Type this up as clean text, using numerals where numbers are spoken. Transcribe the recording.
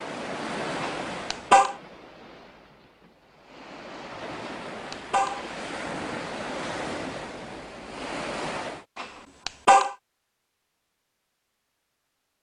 (no speech)